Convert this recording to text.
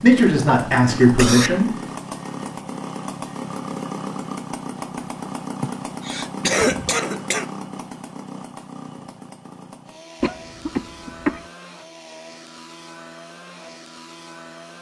Nature does not ask your permission.